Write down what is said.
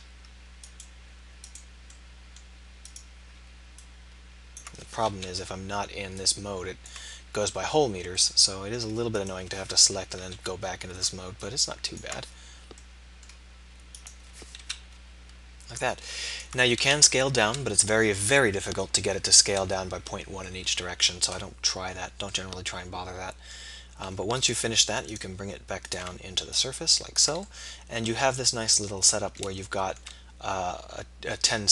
The problem is if I'm not in this mode, it goes by whole meters, so it is a little bit annoying to have to select and then go back into this mode, but it's not too bad. Like that. Now you can scale down, but it's very, very difficult to get it to scale down by 0.1 in each direction, so I don't try that. Don't generally try and bother that. But once you finish that, you can bring it back down into the surface, like so, and you have this nice little setup where you've got a 10